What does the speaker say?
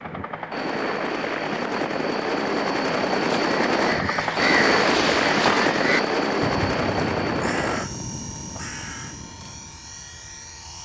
(no speech)